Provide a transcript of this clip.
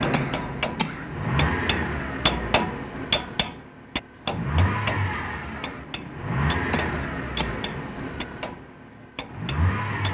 (no speech)